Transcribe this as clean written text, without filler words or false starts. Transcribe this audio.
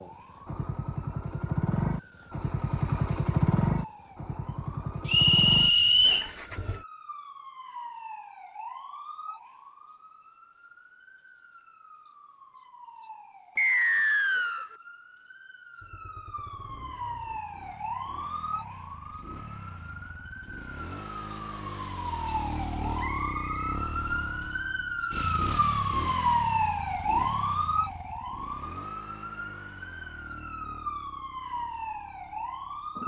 (no speech)